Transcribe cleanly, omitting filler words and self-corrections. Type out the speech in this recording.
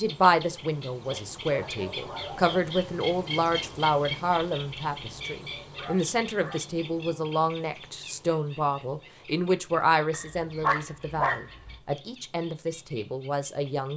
By this window was a square table, covered with an old large flowered Haarlem tapestry. In the center of this table was a long-necked stone bottle, in which were irises and lilies of the valley. At each end of this table was a young